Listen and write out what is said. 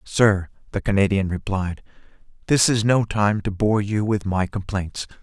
"Sir," the Canadian replied, "this is no time to bore you with my complaints.